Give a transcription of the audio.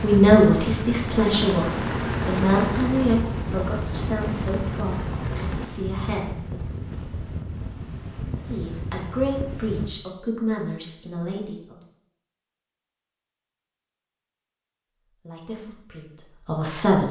We know what his displeasure was. The man Henriette forgot to send so far as to see ahead. Indeed, a great breach of good manners in a ladyhood. Like the footprint of a savage